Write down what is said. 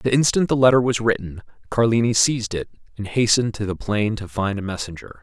The instant the letter was written, Carlini seized it and hastened to the plane to find a messenger.